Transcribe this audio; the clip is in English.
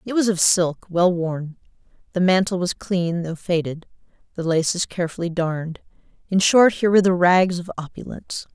It was of silk, well worn. The mantle was clean, though faded, the laces carefully darned. In short, here were the rags of opulence.